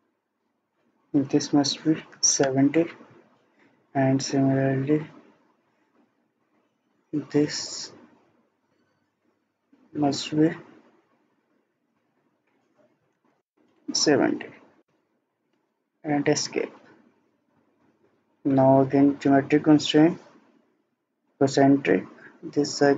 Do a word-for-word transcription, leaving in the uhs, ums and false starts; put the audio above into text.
This must be seventy, and similarly this must be seventy, and escape. Now again geometric constraint, concentric, this circle